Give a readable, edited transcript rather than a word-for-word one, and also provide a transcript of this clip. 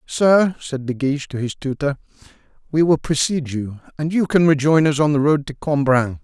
"Sir," said De Guiche to his tutor, "we will precede you, and you can rejoin us on the road to Cambrin."